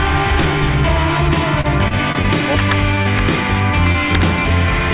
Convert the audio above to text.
(no speech)